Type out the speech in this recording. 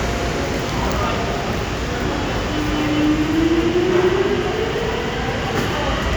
(no speech)